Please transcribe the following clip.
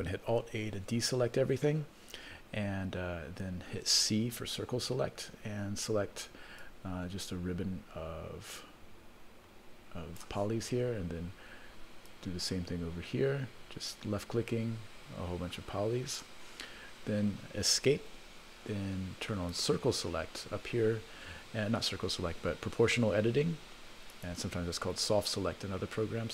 hit Alt-A to deselect everything, and then hit C for circle select, and select just a ribbon of polys here, and then do the same thing over here, just left clicking a whole bunch of polys, then escape, then turn on circle select up here, and not circle select but proportional editing, and sometimes it's called soft select in other programs.